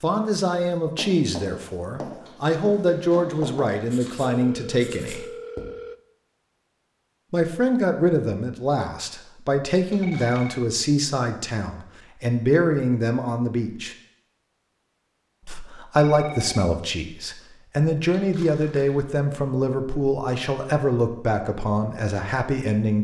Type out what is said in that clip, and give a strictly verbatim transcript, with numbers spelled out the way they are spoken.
Fond as I am of cheese, therefore, I hold that George was right in declining to take any. My friend got rid of them at last by taking them down to a seaside town and burying them on the beach. I like the smell of cheese, and the journey the other day with them from Liverpool I shall ever look back upon as a happy ending